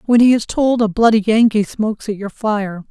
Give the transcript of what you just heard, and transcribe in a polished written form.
when he is told a bloody Yankee smokes at your fire.